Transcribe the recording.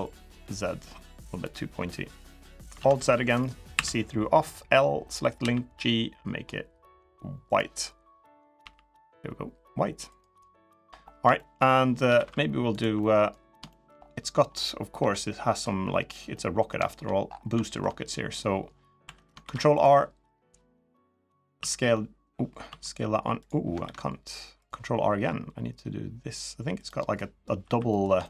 Z, a little bit too pointy. Alt Z again, see-through off, L, select link G, make it white. There we go, white. All right, and maybe we'll do, it's got, of course, it has some, like, it's a rocket after all, booster rockets here. So Control R, scale that on. Ooh, I can't. Control R again. I need to do this. I think it's got like a double